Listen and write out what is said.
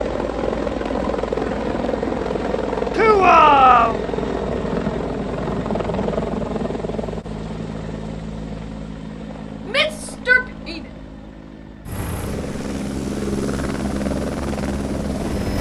Mr. Penis!